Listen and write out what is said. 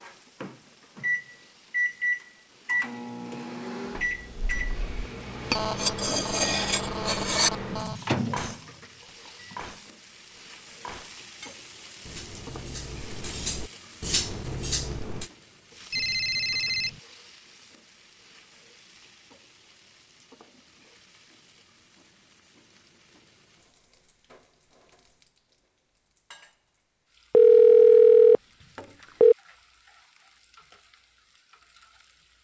(no speech)